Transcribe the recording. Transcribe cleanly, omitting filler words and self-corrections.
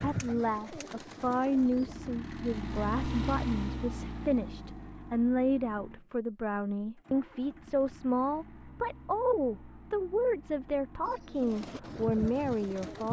At last a fine new suit with brass buttons was finished and laid out for the brownie. Feet so small, but oh, the words of their talking were merrier far.